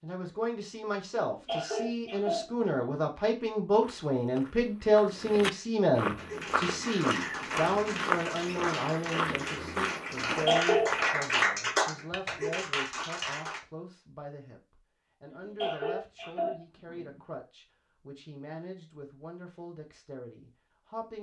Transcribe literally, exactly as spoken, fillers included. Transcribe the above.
and I was going to see myself, to sea in a schooner with a piping boatswain and pig-tailed singing seamen, to sea, bound for an unknown island, and to seek for buried treasure. His left leg was cut off close by the hip, and under the left shoulder he carried a crutch, which he managed with wonderful dexterity, hopping